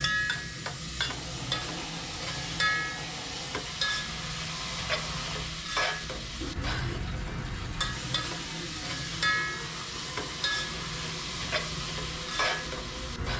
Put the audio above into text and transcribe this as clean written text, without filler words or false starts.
(no speech)